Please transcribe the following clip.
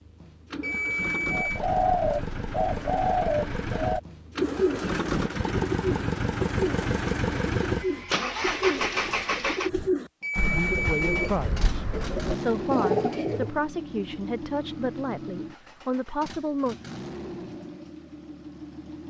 So far, the prosecution had touched but lightly on the possible motive.